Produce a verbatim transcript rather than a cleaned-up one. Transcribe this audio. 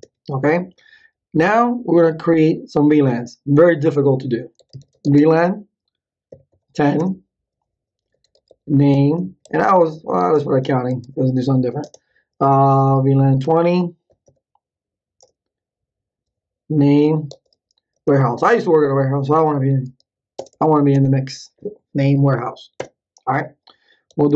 Okay, now we're going to create some V LANs. Very difficult to do. V LAN ten name, and I was well, let's put accounting. Let's do something different. Uh, V LAN twenty name warehouse. I used to work at a warehouse, so I want to be in. I want to be in the mix. Name warehouse. All right.